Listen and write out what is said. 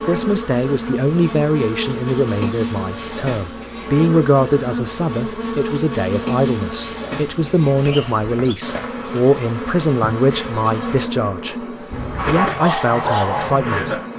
Christmas Day was the only variation in the remainder of my term. Being regarded as a Sabbath, it was a day of idleness. It was the morning of my release, or in prison language, my discharge. Yet I felt no excitement.